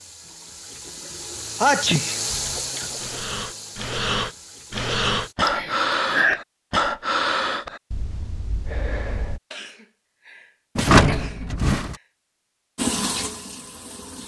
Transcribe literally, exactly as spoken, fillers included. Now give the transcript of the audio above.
Hachi!